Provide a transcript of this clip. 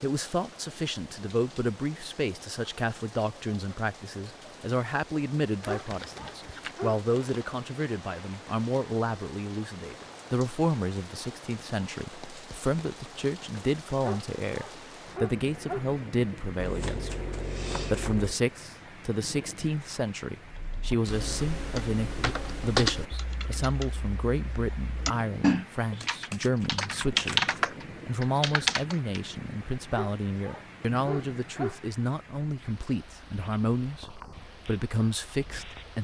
It was thought sufficient to devote but a brief space to such Catholic doctrines and practices as are happily admitted by Protestants, while those that are controverted by them are more elaborately elucidated. The reformers of the 16th century affirmed that the Church did fall into error, that the gates of hell did prevail against her, that from the 6th to the 16th century she was a sin of iniquity. The bishops, assembled from Great Britain, Ireland, France, Germany, Switzerland, and from almost every nation and principality in Europe, your knowledge of the truth is not only complete and harmonious, but it becomes fixed and